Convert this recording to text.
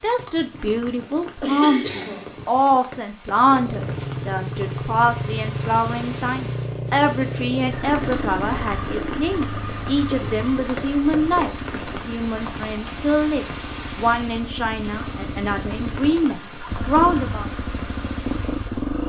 There stood beautiful pumpkins, oaks, and planters. There stood costly and flowering thyme. Every tree and every flower had its name. Each of them was a human life. Human friends still lived, one in China and another in Greenland, round about.